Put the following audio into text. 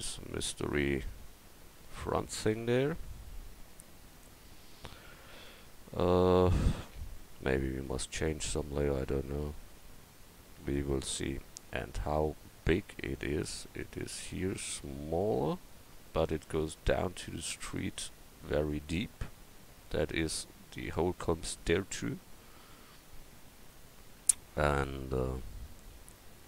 mystery front thing there. Maybe we must change some layer, I don't know. We will see. And how big it is here smaller, but it goes down to the street very deep. That is, the hole comes there too. And